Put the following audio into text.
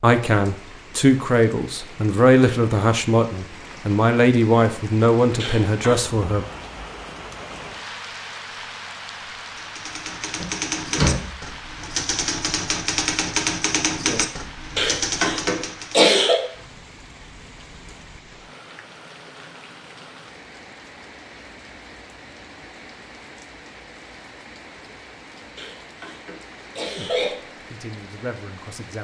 I can, 2 cradles, and very little of the hashed mutton, and my lady wife with no one to pin her dress for her. Continue the reverend cross-examination.